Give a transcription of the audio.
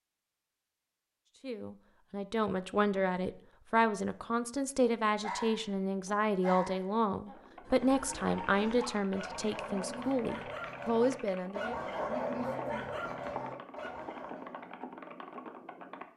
Too, and I don't much wonder at it, for I was in a constant state of agitation and anxiety all day long. But next time I am determined to take things coolly. I've always been under the